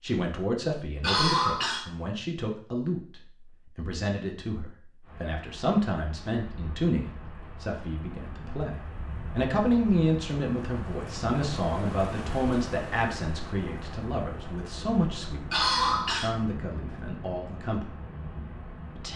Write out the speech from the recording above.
She went towards Safie and opened the case, from whence she took a lute and presented it to her. Then after some time spent in tuning it, Safie began to play, and accompanying the instrument with her voice, sung a song about the torments that absence creates to lovers with so much sweetness, charmed the Caliph and all the company.